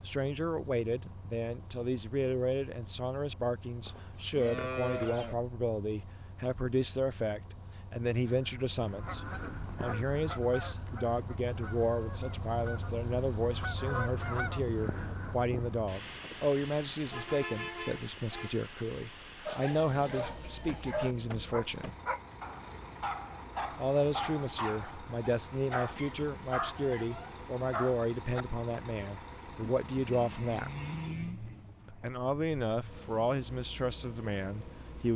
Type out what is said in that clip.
The stranger waited, then, till these reiterated and sonorous barkings should, according to all probability, have produced their effect, and then he ventured a summons. On hearing his voice, the dog began to roar with such violence that another voice was soon heard from the interior, quieting the dog. "Oh, your Majesty is mistaken," said the musketeer coolly. "I know how to speak to kings in misfortune." "All that is true, monsieur. My destiny, my future, my obscurity, or my glory depend upon that man. But what do you draw from that?" And oddly enough, for all his mistrust of the man, he